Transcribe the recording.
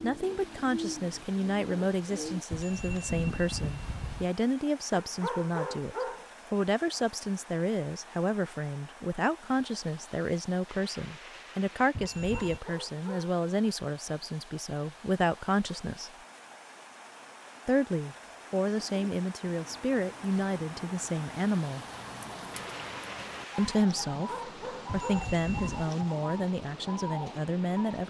Nothing but consciousness can unite remote existences into the same person. The identity of substance will not do it. For whatever substance there is, however framed, without consciousness there is no person. And a carcass may be a person, as well as any sort of substance be so, without consciousness. Thirdly, or the same immaterial spirit united to the same animal. To himself, or think them his own more than the actions of any other men that ever